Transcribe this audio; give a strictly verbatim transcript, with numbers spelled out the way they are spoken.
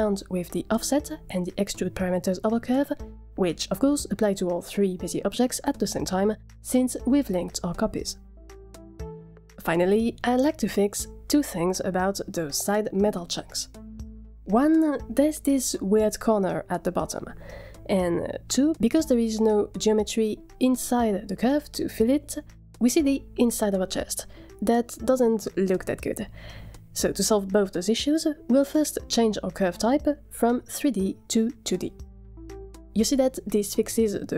with the offset and the extrude parameters of our curve, which of course apply to all three Bezier objects at the same time, since we've linked our copies. Finally, I'd like to fix two things about those side metal chunks. One, there's this weird corner at the bottom, and two, because there is no geometry inside the curve to fill it, we see the inside of our chest. That doesn't look that good. So to solve both those issues, we'll first change our curve type from three D to two D. You see that this fixes the